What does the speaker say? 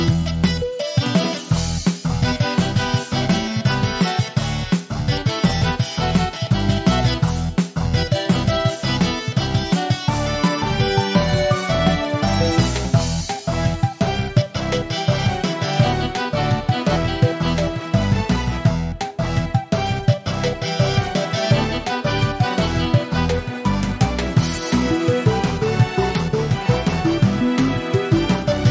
(no speech)